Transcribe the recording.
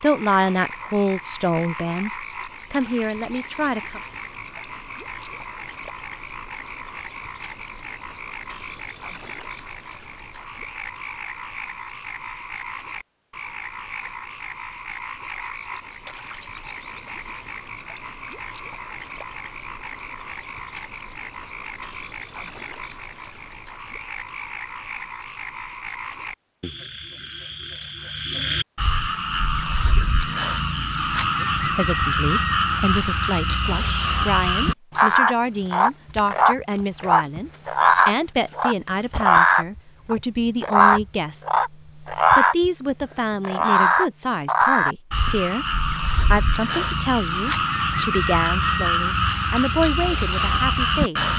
Don't lie on that cold stone, Ben. Come here and let me try to comfort you. Hesitantly, and with a slight flush, Brian, Mr. Jardine, Dr. and Miss Rylance, Aunt Betsy and Ida Palliser were to be the only guests. But these with the family made a good-sized party. "Dear, I've something to tell you," she began slowly, and the boy waited with a happy face